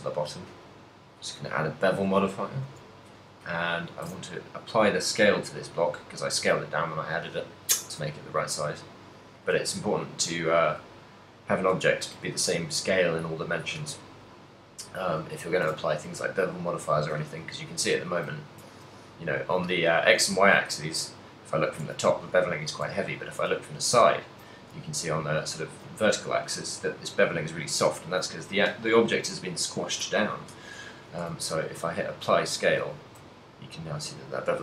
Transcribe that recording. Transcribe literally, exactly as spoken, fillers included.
to the bottom. Just going to add a bevel modifier, and I want to apply the scale to this block because I scaled it down when I added it to make it the right size. But it's important to uh, have an object be the same scale in all dimensions um, if you're going to apply things like bevel modifiers or anything, because you can see at the moment, you know, on the uh, X and Y axes, if I look from the top, the beveling is quite heavy, but if I look from the side, you can see on the sort of vertical axis that this beveling is really soft, and that's because the, the object has been squashed down. Um, so if I hit apply scale, you can now see that that beveling